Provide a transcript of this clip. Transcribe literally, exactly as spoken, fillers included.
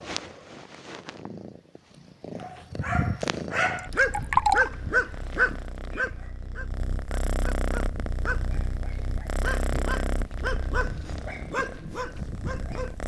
(no speech)